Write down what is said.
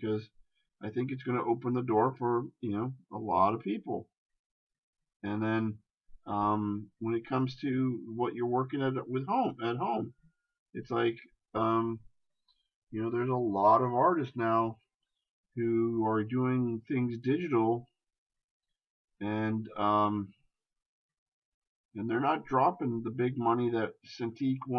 because I think it's going to open the door for, a lot of people. And then when it comes to what you're working at home, it's like, there's a lot of artists now who are doing things digital, and they're not dropping the big money that Cintiq